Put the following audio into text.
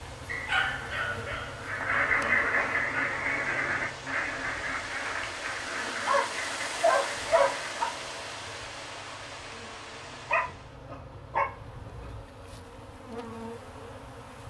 (no speech)